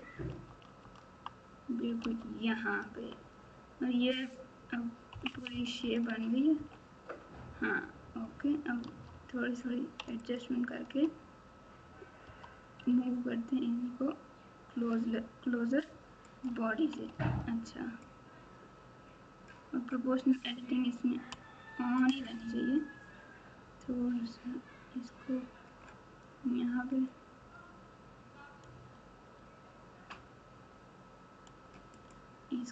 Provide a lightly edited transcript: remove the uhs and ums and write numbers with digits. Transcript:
बिल्कुल यहाँ पे, और ये अब पूरी शेप बन गई है। हाँ ओके, अब थोड़ी थोड़ी एडजस्टमेंट करके मूव करते हैं इनको क्लोजर बॉडी से। अच्छा, और प्रोपोर्शनल एडिटिंग इसमें ऑन ही रहनी चाहिए। थोड़ा सा इसको यहाँ पे